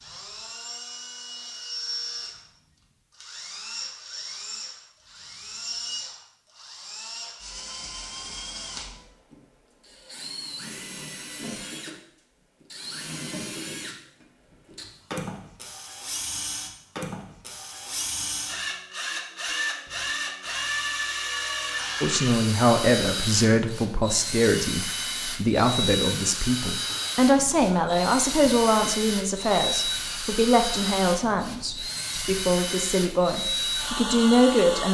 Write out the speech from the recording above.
Fortunately, however, preserved for posterity the alphabet of this people. And I say, Mallow, I suppose all Aunt Selena's affairs will be left in Hale's hands. We followed this silly boy. He could do no good and